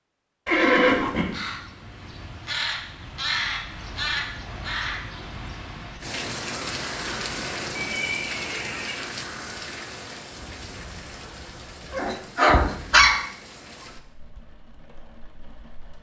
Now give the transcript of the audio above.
(no speech)